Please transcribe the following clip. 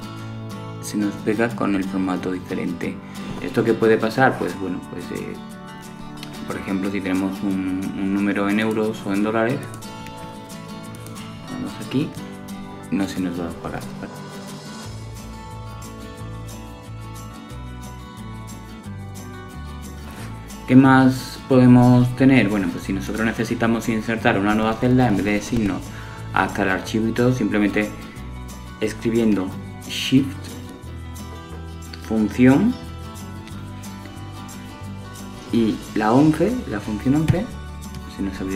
se nos pega con el formato diferente. ¿Esto qué puede pasar? Pues bueno, por ejemplo, si tenemos un número en euros o en dólares, vamos aquí, no se nos va a pagar. ¿Qué más podemos tener? Bueno, pues si nosotros necesitamos insertar una nueva celda, en vez de decirnos hasta el archivo y todo, simplemente escribiendo Shift función y la función 11 se nos abrirá